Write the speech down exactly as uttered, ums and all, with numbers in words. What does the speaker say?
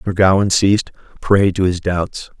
McGowan ceased, prey to his doubts.